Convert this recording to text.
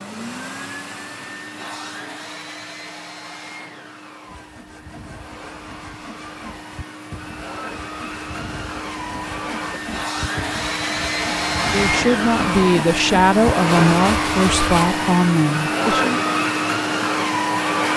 There should not be the shadow of a mark or spot on them.